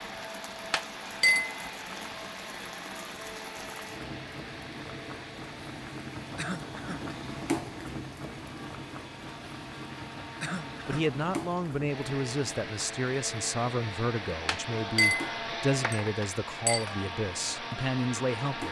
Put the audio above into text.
But he had not long been able to resist that mysterious and sovereign vertigo which may be designated as the call of the abyss. Companions lay helpless,